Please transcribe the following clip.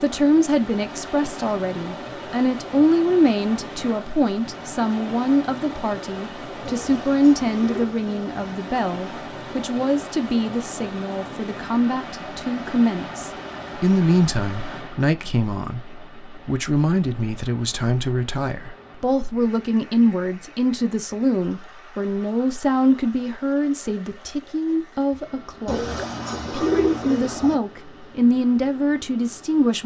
The terms had been expressed already, and it only remained to appoint some one of the party to superintend the ringing of the bell, which was to be the signal for the combat to commence. In the meantime, night came on, which reminded me that it was time to retire. Both were looking inwards into the saloon, where no sound could be heard save the ticking of a clock. Peering through the smoke, in the endeavor to distinguish